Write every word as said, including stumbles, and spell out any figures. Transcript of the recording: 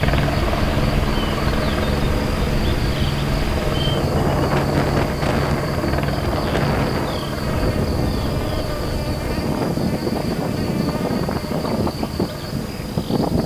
(no speech)